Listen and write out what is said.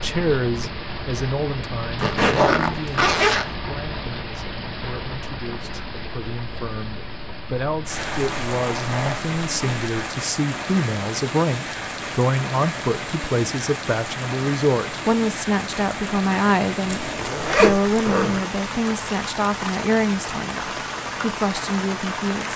chairs, as in olden times, Indian grandparents were introduced for the infirm, but else it was nothing singular to see females of rank going on foot to places of fashionable resort. One was snatched out before my eyes, and there were women who had their things snatched off and their earrings torn out, who flushed and grew confused.